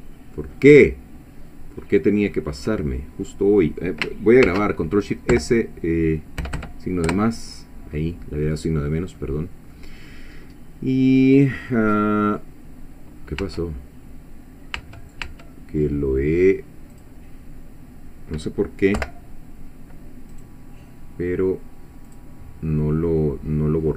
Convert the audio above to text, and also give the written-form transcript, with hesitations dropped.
¿Por qué? ¿Por qué tenía que pasarme justo hoy? Voy a grabar Control Shift S, signo de más, ahí, le había dado signo de menos, perdón. Y ¿qué pasó? Que lo he, no sé por qué, pero no lo borré.